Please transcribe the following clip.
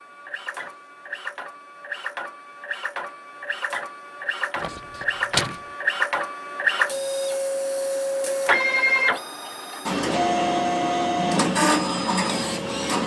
(no speech)